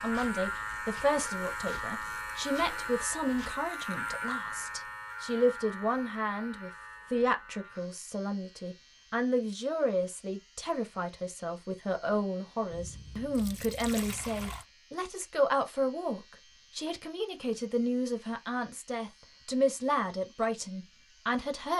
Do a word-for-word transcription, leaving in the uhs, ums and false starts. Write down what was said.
On Monday, the first of October, she met with some encouragement at last. She lifted one hand with theatrical solemnity and luxuriously terrified herself with her own horrors. Whom could Emily say, "Let us go out for a walk"? She had communicated the news of her aunt's death to Miss Ladd at Brighton, and had heard